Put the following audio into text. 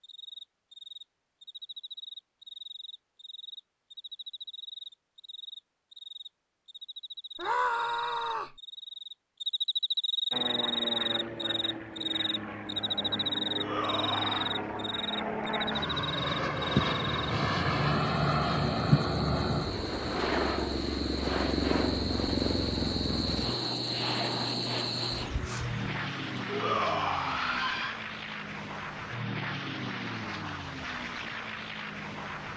(no speech)